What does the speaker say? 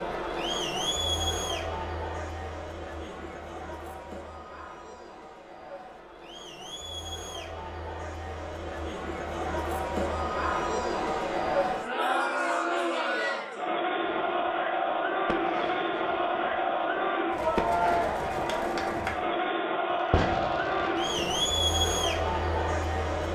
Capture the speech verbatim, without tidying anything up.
(no speech)